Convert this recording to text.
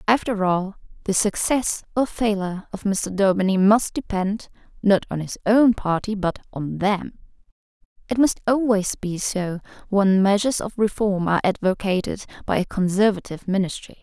After all, the success or failure of Mr. Daubeny must depend not on his own party but on them. It must always be so when measures of reform are advocated by a conservative ministry.